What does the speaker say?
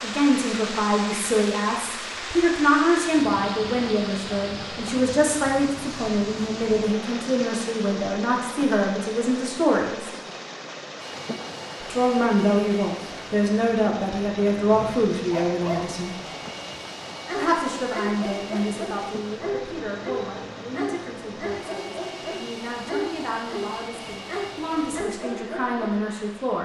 Again, replied with silly ass. Peter could not understand why, but Wendy understood, and she was just slightly disappointed when he admitted that he came to the nursery window, not to see her, but to listen to stories. Strong man though he was, there is no doubt that he had the raw food to be over the medicine. Perhaps I should have ironed it when he said about food. Peter, go away. No difference in food. He is now jumping about in the law of his feet. Mom, he said a stranger crying on the nursery floor.